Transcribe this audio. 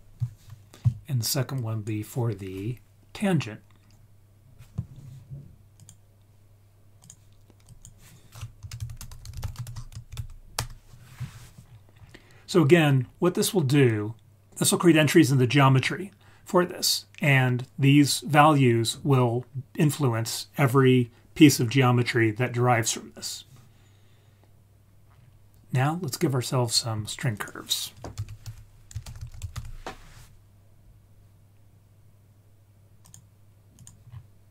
and the second one will be for the tangent. So again, what this will do, this will create entries in the geometry for this, and these values will influence every piece of geometry that derives from this. Now let's give ourselves some string curves.